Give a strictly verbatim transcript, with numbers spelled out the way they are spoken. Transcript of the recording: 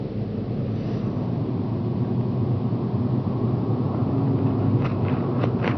(no speech)